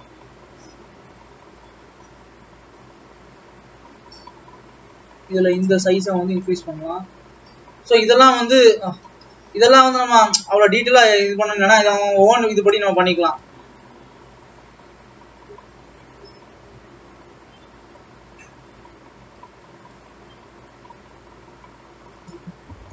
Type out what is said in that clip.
இதுல இந்த சைஸை வந்து இன்க்ரீஸ் பண்ணலாம். ஸோ இதெல்லாம் வந்து நம்ம அவ்வளோ டீட்டெயிலாக இது பண்ணணும்னா இதை ஓன் இதுபடி நம்ம பண்ணிக்கலாம்.